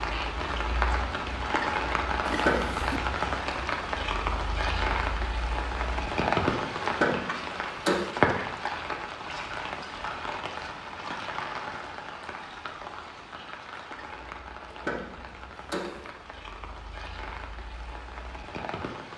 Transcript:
(no speech)